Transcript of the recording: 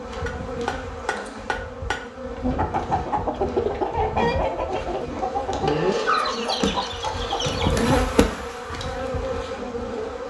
(no speech)